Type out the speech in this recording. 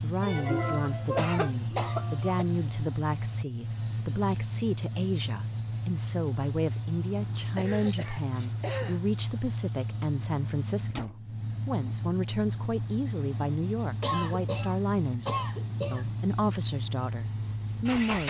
Rhine leads you on to the Danube to the Black Sea to Asia, and so by way of India, China, and Japan, you reach the Pacific and San Francisco, whence one returns quite easily by New York in the White Star liners. Oh, an officer's daughter. No more